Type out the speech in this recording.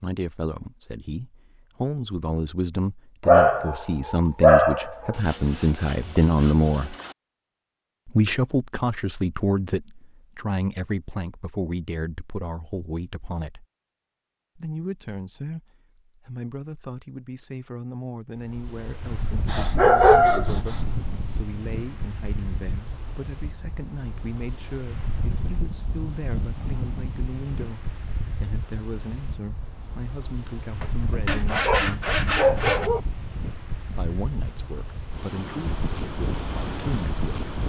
"My dear fellow," said he, "Holmes, with all his wisdom, did not foresee some things which have happened since I have been on the moor." We shuffled cautiously towards it, trying every plank before we dared to put our whole weight upon it. "Then you returned, sir? And my brother thought he would be safer on the moor than anywhere else until this war was over. So we lay in hiding there. But every second night we made sure if he was still there by putting a light in the window. And if there was an answer, my husband took out some bread and by one night's work, but in truth it was about 2 nights' work.